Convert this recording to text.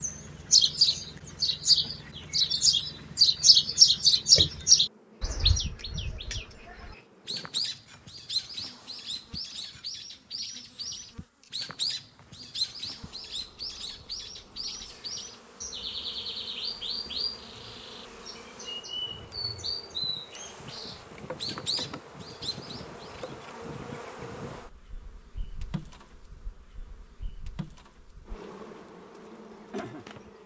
(no speech)